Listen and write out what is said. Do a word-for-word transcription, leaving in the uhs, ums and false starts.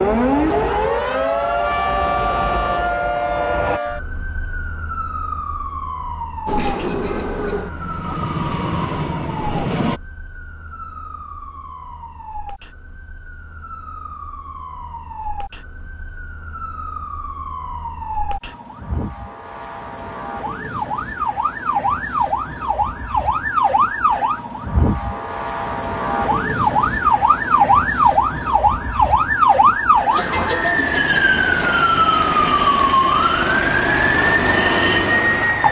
(no speech)